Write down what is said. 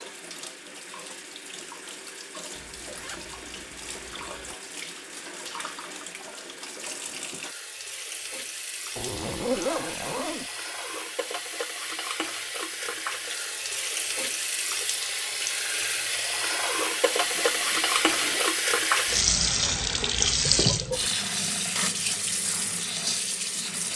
(no speech)